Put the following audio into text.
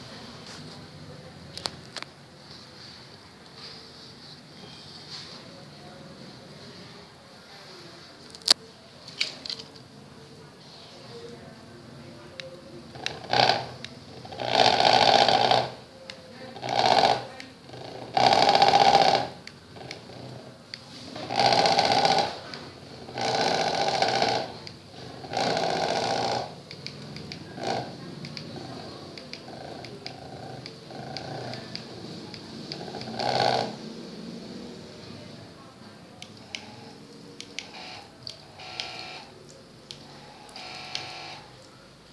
(no speech)